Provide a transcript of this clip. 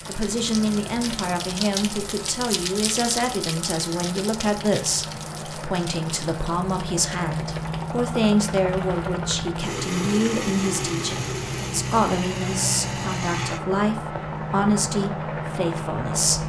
The position in the empire of him who could tell you is as evident as when you look at this, pointing to the palm of his hand, for things there were which he kept in view in his teaching: scholarliness, conduct of life, honesty, faithfulness.